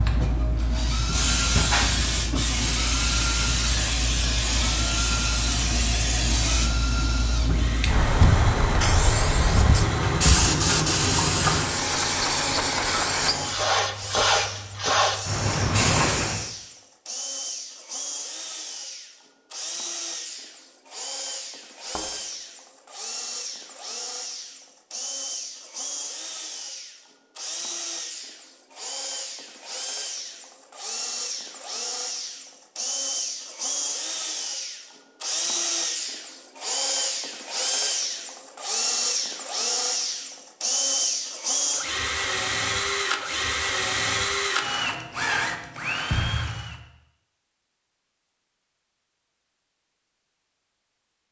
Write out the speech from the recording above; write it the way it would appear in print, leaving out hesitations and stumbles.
(no speech)